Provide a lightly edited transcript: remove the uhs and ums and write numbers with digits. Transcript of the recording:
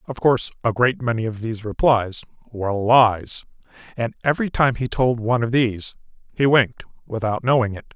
Of course, a great many of these replies were lies, and every time he told one of these, he winked without knowing it.